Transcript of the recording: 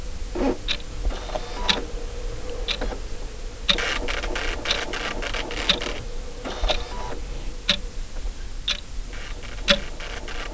(no speech)